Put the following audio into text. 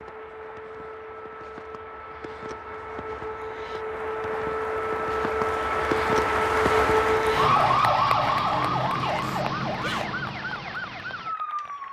(no speech)